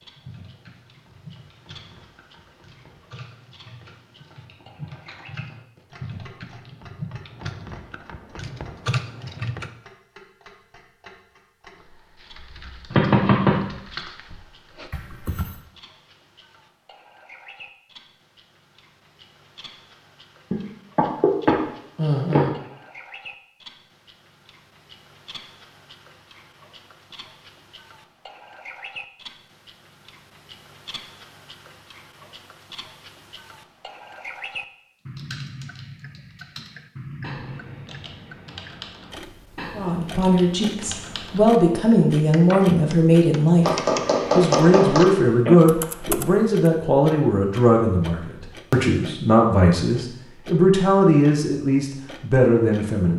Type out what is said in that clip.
Upon her cheeks, well becoming the young morning of her maiden life. His brains were fairly good, but brains of that quality were a drug in the market. Virtues, not vices, and brutality is, at least, better than femininity.